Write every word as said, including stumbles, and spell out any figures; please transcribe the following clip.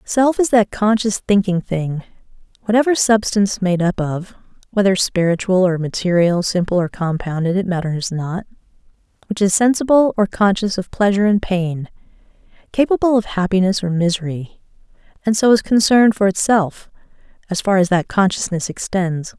Self is that conscious thinking thing. Whatever substance made up of, whether spiritual or material, simple or compounded, it matters not, which is sensible or conscious of pleasure and pain, capable of happiness or misery, and so is concerned for itself, as far as that consciousness extends.